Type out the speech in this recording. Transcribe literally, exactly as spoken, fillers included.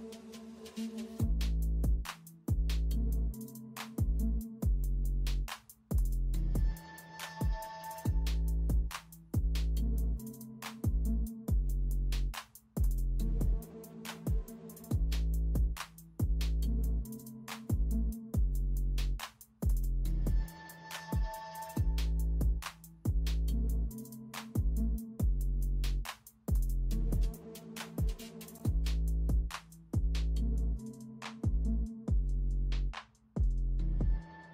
(no speech)